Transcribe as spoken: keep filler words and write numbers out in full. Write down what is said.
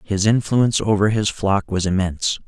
His influence over his flock was immense.